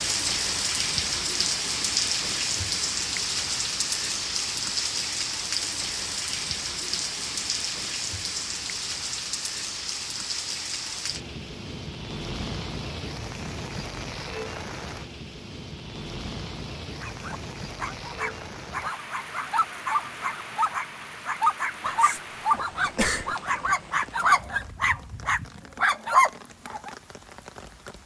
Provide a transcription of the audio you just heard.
(no speech)